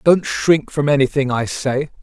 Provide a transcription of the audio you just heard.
Don't shrink from anything I say.